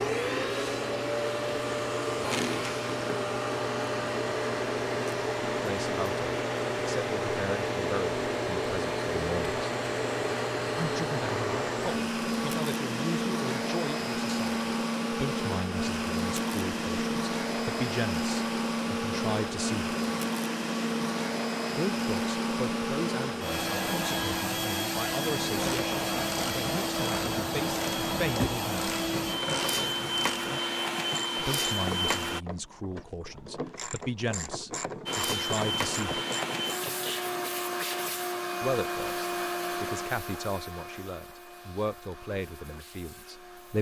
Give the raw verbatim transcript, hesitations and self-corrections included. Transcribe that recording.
Nice auto, except we're preparing for the bird and the present for the moment. I'm driven down the right hole. You know that you're losing to enjoy your society. Don't mind Missus Bourne's cruel patience, but be generous and contrive to see them. Those books, both prose and verse, are consequently used by other associations that next time will be based on the fame of man. Don't mind Missus Bourne's cruel cautions, but be generous and contrive to see them. Well at first, because Cathy taught him what she learned, and worked or played with him in the fields.